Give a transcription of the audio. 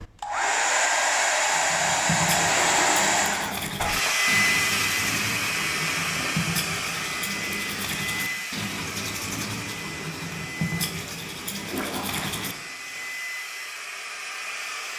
(no speech)